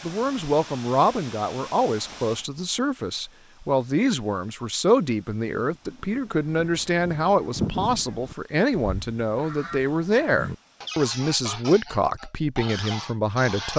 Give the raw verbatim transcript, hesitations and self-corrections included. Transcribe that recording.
The worms Welcome Robin got were always close to the surface, while these worms were so deep in the earth that Peter couldn't understand how it was possible for anyone to know that they were there. There was Missus Woodcock peeping at him from behind a